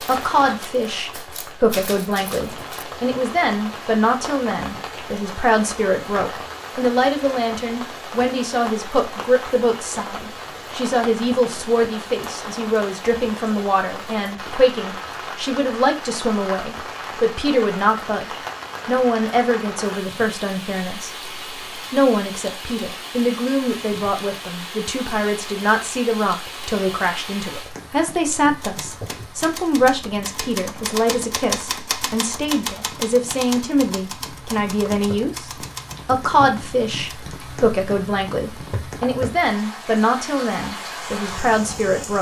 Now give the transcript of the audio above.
A codfish, Hook echoed blankly. And it was then, but not till then, that his proud spirit broke. In the light of the lantern, Wendy saw his hook grip the boat's side. She saw his evil, swarthy face as he rose, dripping from the water, and, quaking, she would have liked to swim away, but Peter would not budge. No one ever gets over the first unfairness. No one except Peter. In the gloom that they brought with them, the two pirates did not see the rock till they crashed into it. As they sat thus, something brushed against Peter, as light as a kiss, and stayed there, as if saying timidly, "Can I be of any use?" "A codfish," Hook echoed blankly. And it was then, but not till then, that his proud spirit broke.